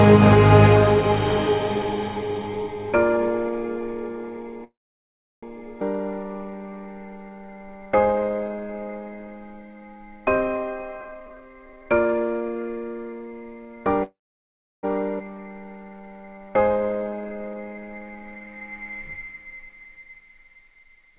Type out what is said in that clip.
(no speech)